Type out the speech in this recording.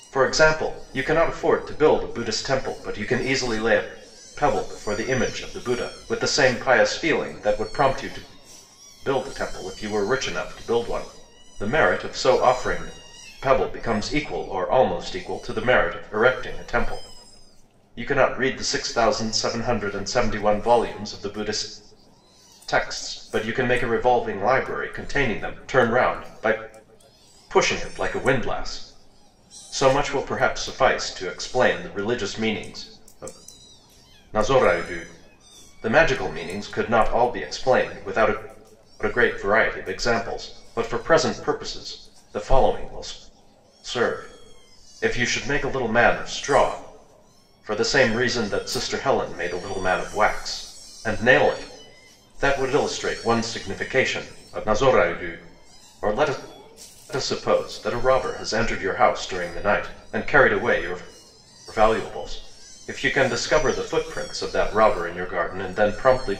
For example, you cannot afford to build a Buddhist temple, but you can easily lay a pebble before the image of the Buddha with the same pious feeling that would prompt you to build a temple if you were rich enough to build one. The merit of so offering the pebble becomes equal, or almost equal, to the merit of erecting a temple. You cannot read the 6,771 volumes of the Buddhist texts, but you can make a revolving library containing them turn round by pushing it like a windlass. So much will perhaps suffice to explain the religious meanings of Nazorai-ryu. The magical meanings could not all be explained without a great variety of examples, but for present purposes, the following will serve. If you should make a little man of straw, for the same reason that Sister Helen made a little man of wax, and nail it, that would illustrate one signification of Nazorai-ryu. Or let us suppose that a robber has entered your house during the night and carried away your valuables. If you can discover the footprints of that robber in your garden and then promptly